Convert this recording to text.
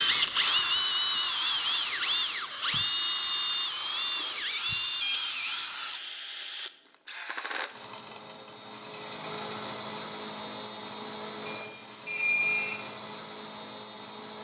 (no speech)